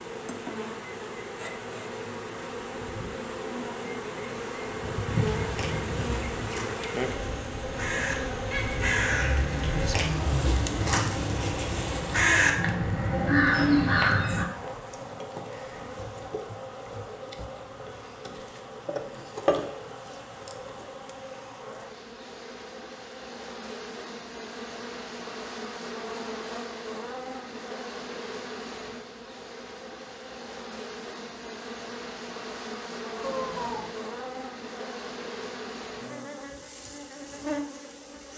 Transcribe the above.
(no speech)